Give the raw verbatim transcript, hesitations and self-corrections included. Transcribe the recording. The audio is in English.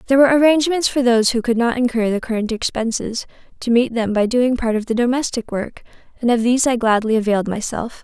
There were arrangements for those who could not incur the current expenses, to meet them by doing part of the domestic work, and of these I gladly availed myself.